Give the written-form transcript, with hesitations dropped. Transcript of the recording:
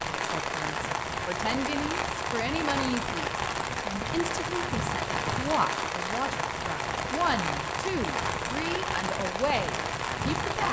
said Prince. "For 10 guineas, for any money you please." And instantly he set what a water cried, 1, 2, 3, and away! He put the